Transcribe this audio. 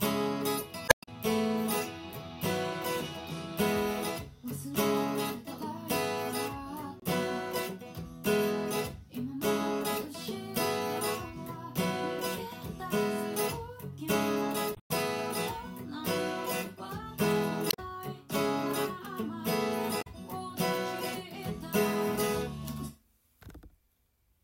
(no speech)